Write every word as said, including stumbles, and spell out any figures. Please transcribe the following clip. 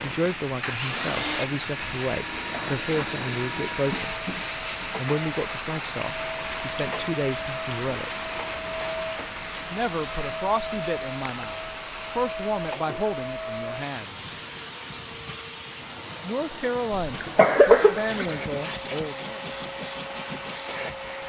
He drove the wagon himself every step of the way before something was a bit broken, and when we got to Flagstaff, he spent two days visiting the relics. Never put a frosty bit in my mouth. First warm it by holding it in your hand. North Carolina, Fort Van Winkle, Old.